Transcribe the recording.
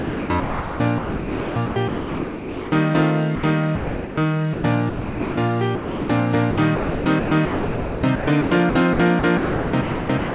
(no speech)